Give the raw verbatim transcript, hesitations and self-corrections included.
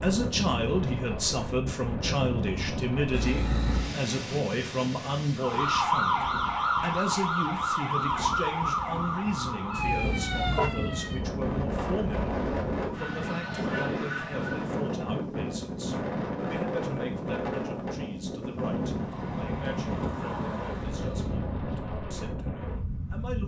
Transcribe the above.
As a child he had suffered from childish timidity, as a boy from unboyish funk, and as a youth he had exchanged unreasoning fears for others which were more formidable from the fact of running a carefully thought-out basis. We had better make for that patch of trees to the right. I imagine, from what Holmes has just pointed out, Sentinel. Am I looking